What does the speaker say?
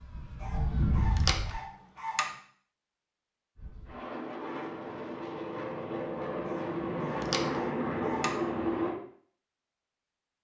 (no speech)